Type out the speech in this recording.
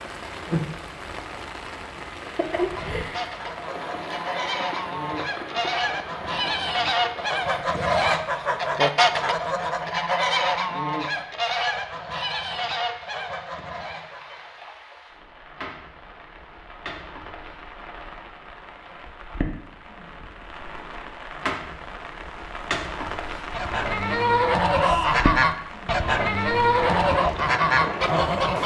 (no speech)